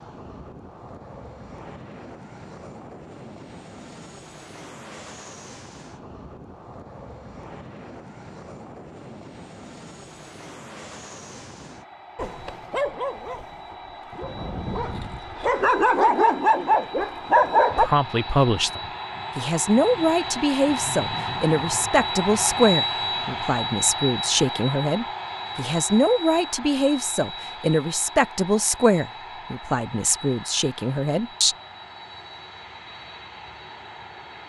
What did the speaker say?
Promptly publish them. He has no right to behave so in a respectable square, replied Miss Scrooge, shaking her head. He has no right to behave so in a respectable square, replied Miss Scrooge, shaking her head.